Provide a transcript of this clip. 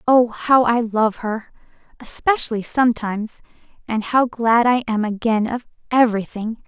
Oh, how I love her, especially sometimes, and how glad I am again of everything